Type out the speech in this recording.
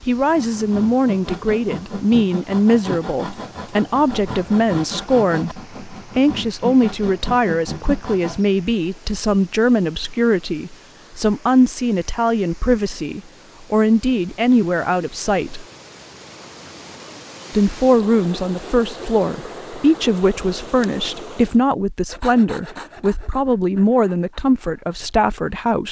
He rises in the morning degraded, mean, and miserable, an object of men's scorn, anxious only to retire as quickly as may be to some German obscurity, some unseen Italian privacy, or indeed anywhere out of sight. In 4 rooms on the first floor, each of which was furnished, if not with the splendor, with probably more than the comfort of Stafford House.